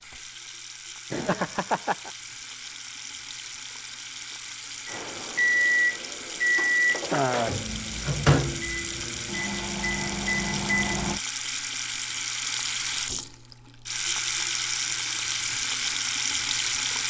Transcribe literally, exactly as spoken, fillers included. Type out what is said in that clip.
uh,